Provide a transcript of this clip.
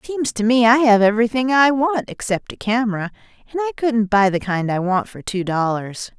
Seems to me I have everything I want except a camera, and I couldn't buy the kind I want for $2.